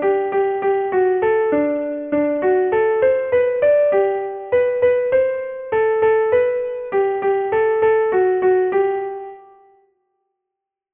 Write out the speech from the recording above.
(no speech)